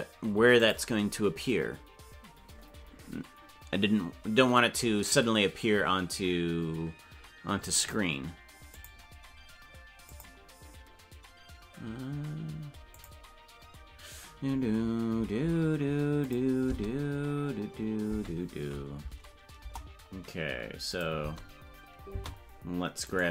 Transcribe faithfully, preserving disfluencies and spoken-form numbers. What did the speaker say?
where that's going to appear. I didn't don't want it to suddenly appear onto onto screen. Um, do do do do do do do do do. Okay, so let's grab